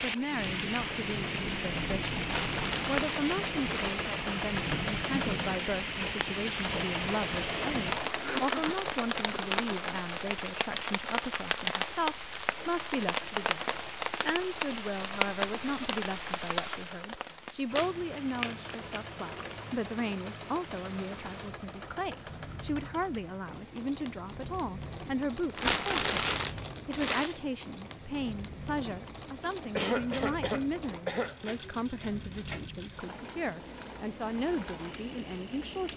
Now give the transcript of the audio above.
But Mary did not produce these realizations. For the emotions of a self-invented, entitled by birth and situation to be in love with others, although not wanting to believe Anne's greater attraction to Uppercross than herself, must be left to the guess. Anne's goodwill, however, was not to be lessened by what she heard. She boldly acknowledged herself flattered, but the rain was also a mere trifle to Mrs. Clay. She would hardly allow it even to drop at all, and her boot was full. It was agitation, pain, pleasure, or something between delight and misery. Most comprehensive retrenchments could secure, and saw no dignity in anything short